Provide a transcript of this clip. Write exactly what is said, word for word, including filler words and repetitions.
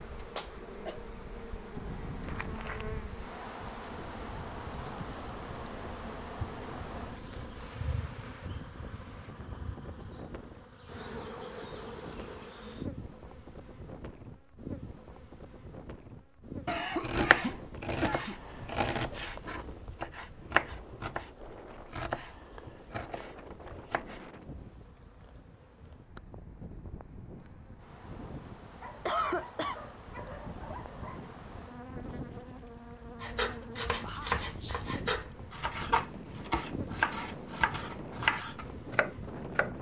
(no speech)